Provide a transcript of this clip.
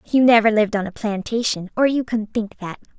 You never lived on a plantation, or you couldn't think that.